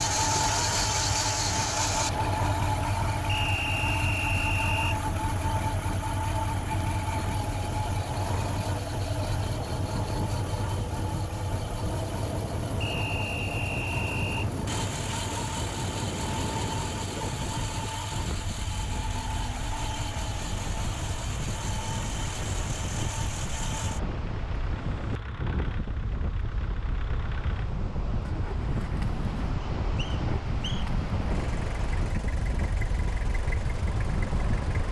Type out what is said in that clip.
(no speech)